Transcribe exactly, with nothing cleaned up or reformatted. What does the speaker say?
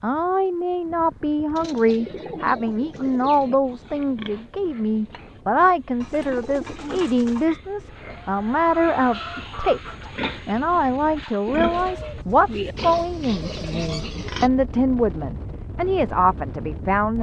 I may not be hungry, having eaten all those things you gave me, but I consider this eating business a matter of taste, and I like to realize what's going into me." And the Tin Woodman, and he is often to be found